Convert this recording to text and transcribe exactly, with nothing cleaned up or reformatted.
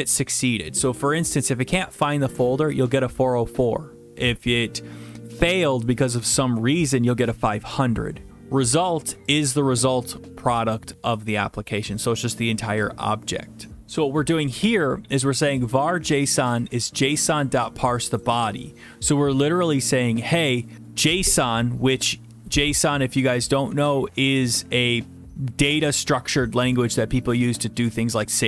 it succeeded. So for instance, if it can't find the folder, you'll get a four oh four. If it failed because of some reason, you'll get a five hundred. Result is the result product of the application. So it's just the entire object. So what we're doing here is we're saying var JSON is JSON.parse the body. So we're literally saying, hey, JSON, which JSON, if you guys don't know, is a data structured language that people use to do things like save